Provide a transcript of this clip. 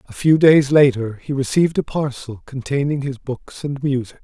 A few days later he received a parcel containing his books and music.